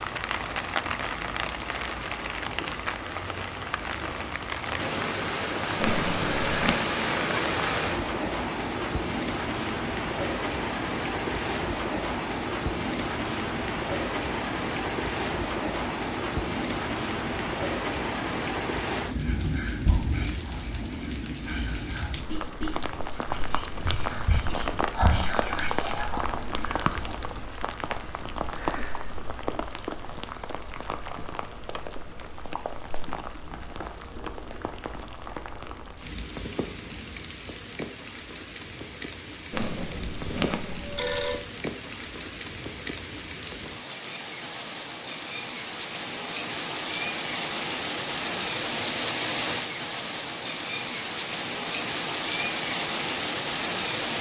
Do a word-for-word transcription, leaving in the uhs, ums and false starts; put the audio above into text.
(no speech)